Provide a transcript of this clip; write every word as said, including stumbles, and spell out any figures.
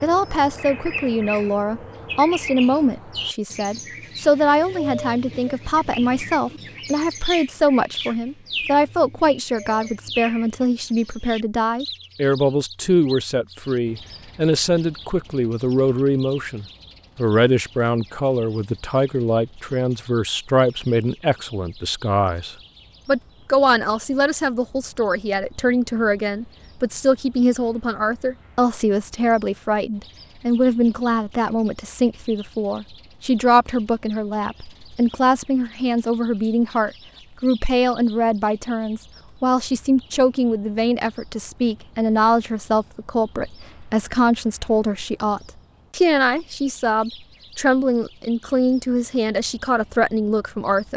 "It all passed so quickly, you know, Laura, almost in a moment," she said, "so that I only had time to think of papa and myself, and I have prayed so much for him, that I felt quite sure God would spare him until he should be prepared to die." Air bubbles, too, were set free, and ascended quickly with a rotary motion. A reddish-brown color with the tiger-like transverse stripes made an excellent disguise. "But go on, Elsie, let us have the whole story," he added, turning to her again, but still keeping his hold upon Arthur. Elsie was terribly frightened, and would have been glad at that moment to sink through the floor. She dropped her book in her lap, and clasping her hands over her beating heart, grew pale and red by turns, while she seemed choking with the vain effort to speak and acknowledge herself the culprit, as conscience told her she ought. "Can I?" she sobbed, trembling and clinging to his hand as she caught a threatening look from Arthur.